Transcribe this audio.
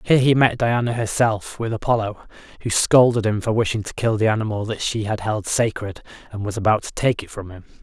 Here he met Diana herself with Apollo, who scolded him for wishing to kill the animal that she had held sacred and was about to take it from him.